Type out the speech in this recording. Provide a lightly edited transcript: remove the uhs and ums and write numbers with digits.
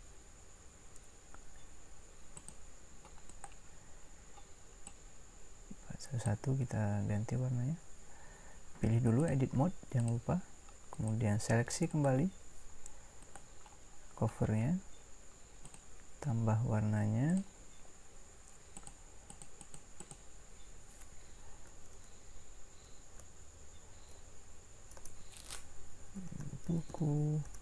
Satu kita ganti warnanya, pilih dulu edit mode, jangan lupa, kemudian seleksi kembali covernya, tambah warnanya, buku